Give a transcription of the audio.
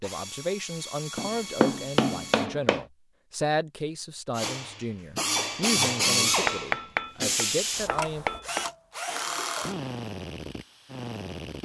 of observations on carved oak and life in general. Sad case of Stuyvesant, Jr. Musings on Antiquity. I forget that I am...